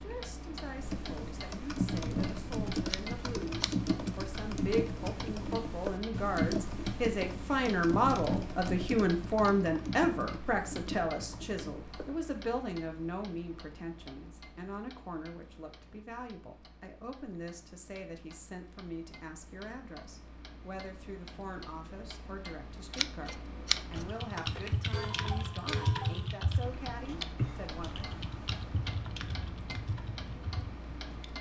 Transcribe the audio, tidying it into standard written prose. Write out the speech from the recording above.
Just as I supposed that you'd say that a soldier in the Blues, or some big hulking corporal in the Guards, is a finer model of the human form than ever Praxiteles chiseled. It was a building of no mean pretensions, and on a corner which looked to be valuable. I open this to say that he sent for me to ask your address, whether through the Foreign Office or direct to Stuttgart. And we'll have good times when he's gone. Ain't that so, Caddy? Said one.